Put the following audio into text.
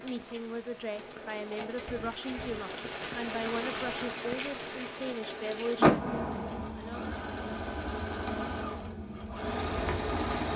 meeting was addressed by a member of the Russian Duma and by one of Russia's oldest and sanest revolutionists.